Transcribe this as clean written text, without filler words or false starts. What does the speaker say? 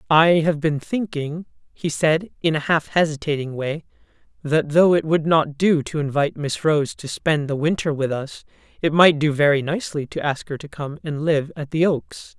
"I have been thinking," he said in a half-hesitating way, "that though it would not do to invite Miss Rose to spend the winter with us, it might do very nicely to ask her to come and live at the Oaks."